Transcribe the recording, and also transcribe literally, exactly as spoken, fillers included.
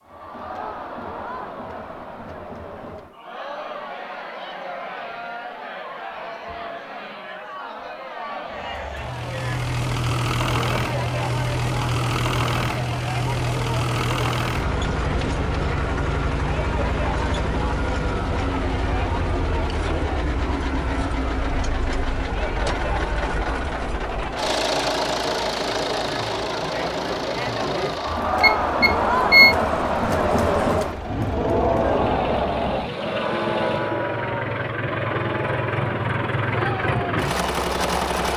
(no speech)